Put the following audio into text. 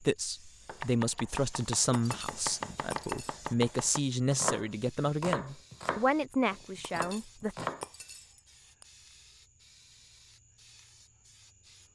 this. They must be thrust into some house. That will make a siege necessary to get them out again. When its neck was shown, the